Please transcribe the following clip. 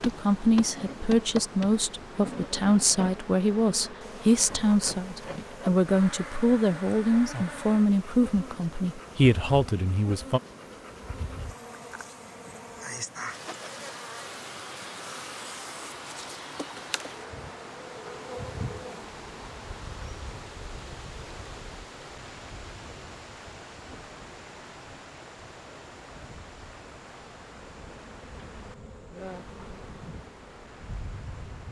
The companies had purchased most of the town site where he was, his town site, and were going to pool their holdings and form an improvement company. He had halted and he was